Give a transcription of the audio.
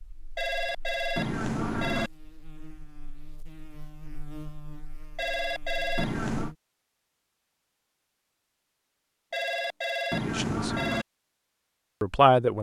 Reply that when